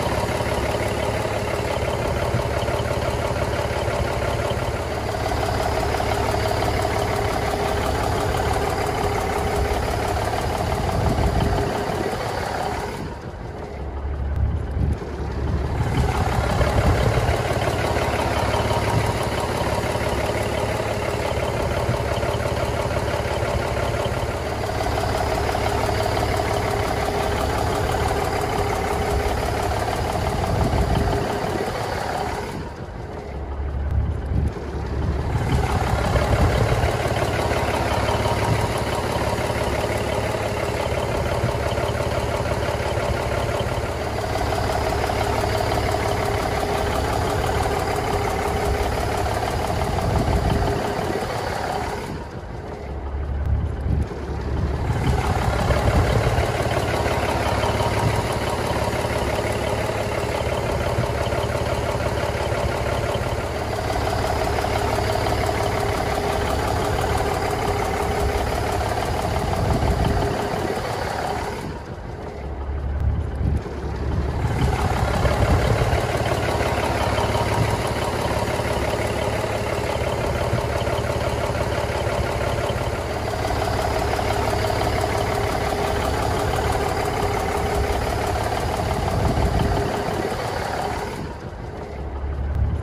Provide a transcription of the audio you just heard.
(no speech)